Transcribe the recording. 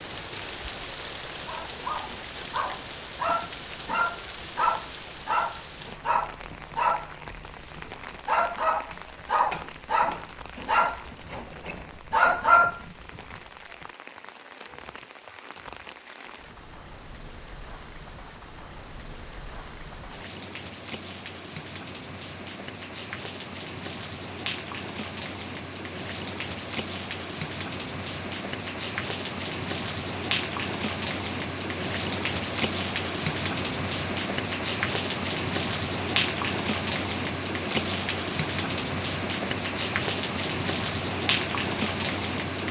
(no speech)